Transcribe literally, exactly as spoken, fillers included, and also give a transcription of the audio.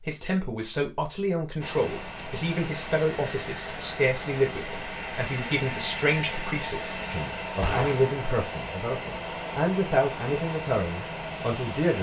His temper was so utterly uncontrolled that even his fellow officers could scarcely live with him, and he was given to strange caprices of any living person about them, and without anything occurring until Deirdre